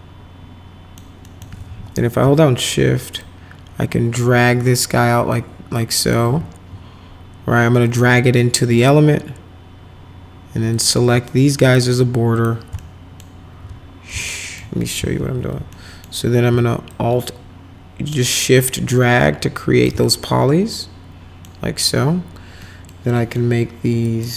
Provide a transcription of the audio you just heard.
Then if I hold down shift, I can drag this guy out like so. Right, I'm going to drag it into the element and then select these guys as a border. Let me show you what I'm doing. So then I'm going to just shift drag to create those polys like so. Then I can make these